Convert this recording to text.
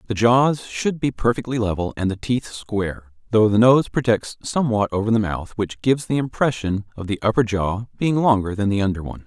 The jaws should be perfectly level and the teeth square, though the nose projects somewhat over the mouth, which gives the impression of the upper jaw being longer than the under one.